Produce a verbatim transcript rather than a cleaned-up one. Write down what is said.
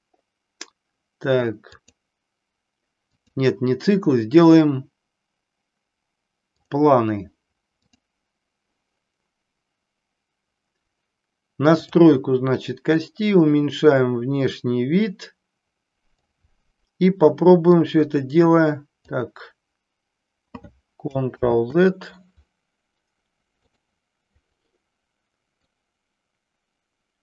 Так. Нет, не циклы, сделаем планы. Настройку, значит, кости, уменьшаем внешний вид. И попробуем все это дело. Так. контрол зет.